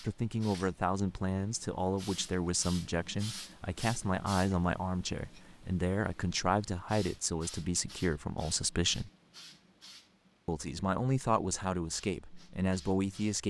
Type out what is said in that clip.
After thinking over 1,000 plans, to all of which there was some objection, I cast my eyes on my armchair, and there I contrived to hide it so as to be secure from all suspicion. My only thought was how to escape, and as Boethius gave